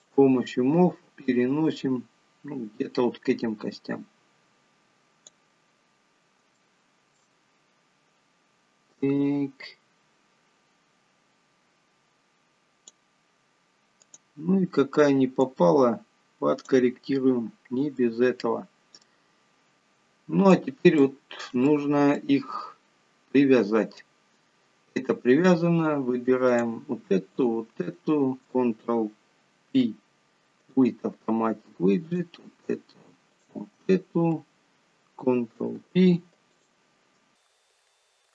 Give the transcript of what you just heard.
с помощью мов переносим где-то вот к этим костям. Так. Ну и какая не попала, подкорректируем, не без этого. Ну а теперь вот нужно их привязать. Это привязано, выбираем вот эту, Ctrl-P, With Automatic Widget, вот эту, Ctrl-P.